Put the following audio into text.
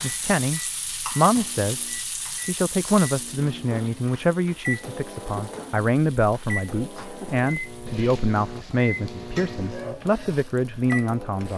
Miss Channing, Mommy says she shall take one of us to the missionary meeting, whichever you choose to fix upon. I rang the bell for my boots, and, to the open-mouthed dismay of Mrs. Pearson, left the vicarage leaning on Tom's arm.